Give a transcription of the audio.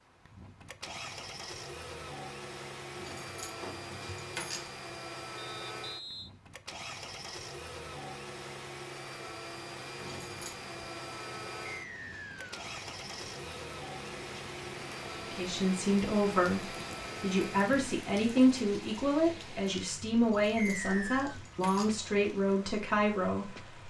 Seemed over. Did you ever see anything to equal it as you steam away in the sunset? Long straight road to Cairo,